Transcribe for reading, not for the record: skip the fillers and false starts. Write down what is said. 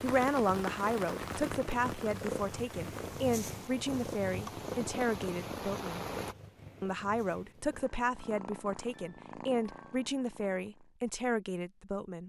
He ran along the high road, took the path he had before taken, and, reaching the ferry, interrogated the boatman. The high road took the path he had before taken, and, reaching the ferry, interrogated the boatman.